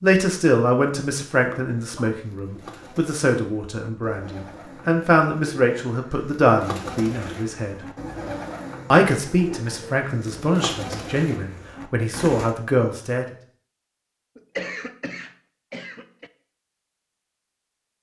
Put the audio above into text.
Later still, I went to Miss Franklin in the smoking room with the soda water and brandy, and found that Miss Rachel had put the diamond clean out of his head. I could speak to Miss Franklin's astonishment as genuine when he saw how the girl stared at him.